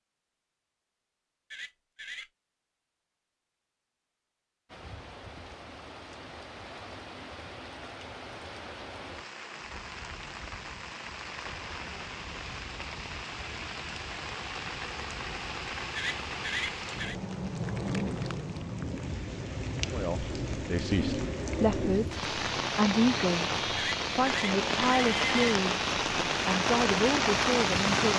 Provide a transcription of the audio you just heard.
They ceased. Leopards and eagles, fighting with tireless fury, and guided all before them until